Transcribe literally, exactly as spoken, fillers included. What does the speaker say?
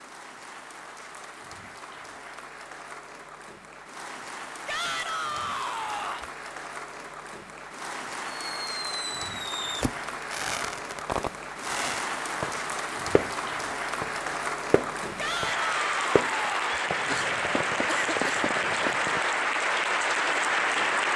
(no speech)